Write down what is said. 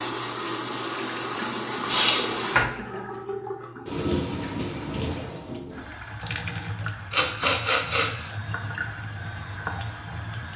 (no speech)